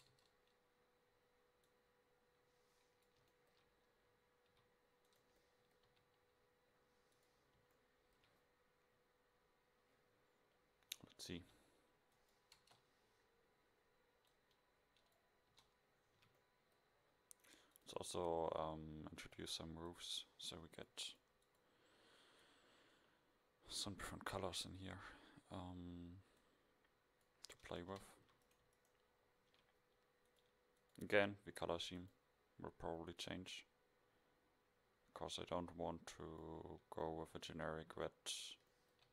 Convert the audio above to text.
Let's see. Let's also introduce some roofs so we get some different colors in here to play with. Again, the color scheme will probably change, because I don't want to go with a generic red